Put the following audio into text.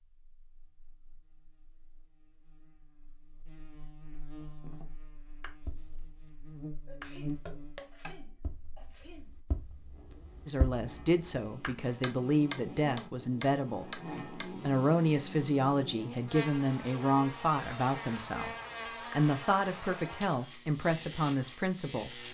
Or less did so because they believed that death was inevitable. An erroneous physiology had given them a wrong thought about themselves, and the thought of perfect health impressed upon this principle